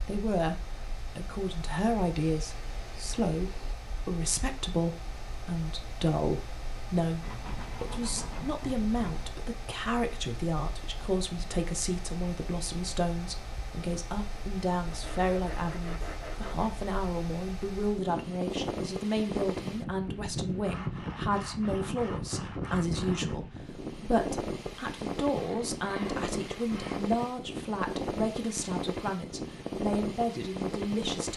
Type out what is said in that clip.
They were, according to her ideas, slow, respectable, and dull. No, it was not the amount, but the character of the art which caused me to take a seat on one of the blossom stones and gaze up and down this fairy-like avenue for half an hour or more in bewildered admiration, as if the main building and western wing had no floors, as is usual, but at the doors and at each window large, flat, regular slabs of granite lay embedded in the delicious